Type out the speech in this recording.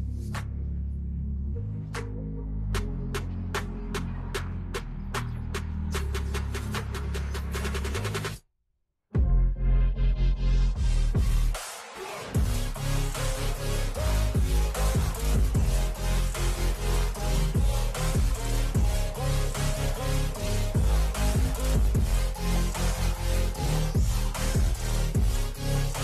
(no speech)